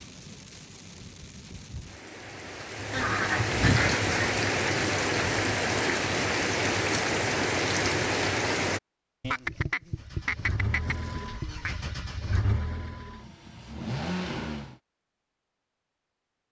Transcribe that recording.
(no speech)